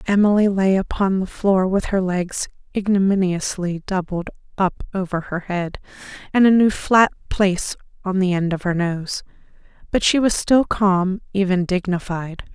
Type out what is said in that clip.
Emily lay upon the floor with her legs ignominiously doubled up over her head, and a new flat place on the end of her nose. But she was still calm, even dignified.